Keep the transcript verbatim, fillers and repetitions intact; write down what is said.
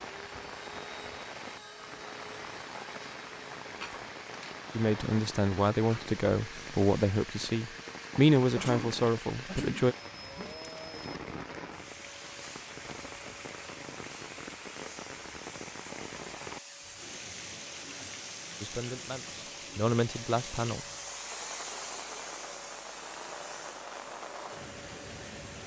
He made to understand why they wanted to go, or what they hoped to see. Mina was a trifle sorrowful, but the joy resplendent lamps, an ornamented glass panel.